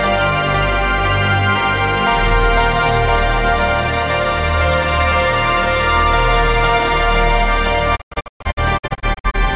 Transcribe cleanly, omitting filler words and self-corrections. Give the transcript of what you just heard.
(no speech)